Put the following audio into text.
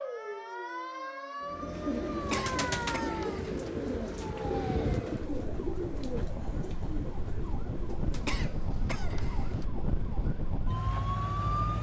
(no speech)